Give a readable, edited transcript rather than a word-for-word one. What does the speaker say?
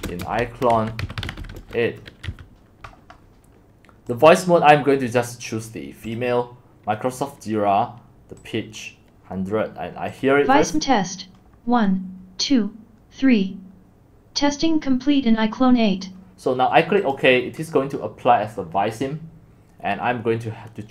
in iClone 8. The voice mode, I'm going to just choose the female, Microsoft Jira, the pitch 100, and I hear it. Voice test 1, 2, 3. Testing complete in iClone 8. So now I click OK, it is going to apply as a voice sim, and I'm going to have to